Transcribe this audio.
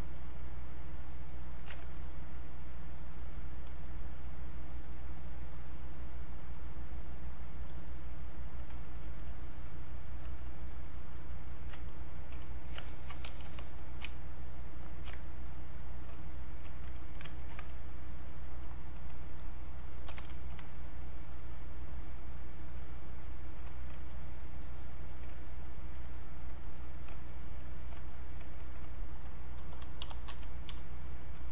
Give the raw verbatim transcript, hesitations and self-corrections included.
(no speech)